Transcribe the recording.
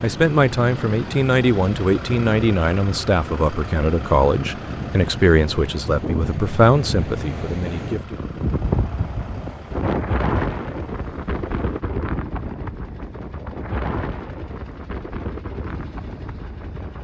I spent my time from 1891 to 1899 on the staff of Upper Canada College, an experience which has left me with a profound sympathy for the many gifted...